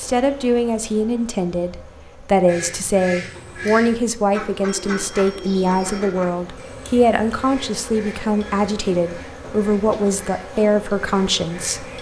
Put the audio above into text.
Instead of doing as he had intended, that is to say, warning his wife against a mistake in the eyes of the world, he had unconsciously become agitated over what was the air of her conscience.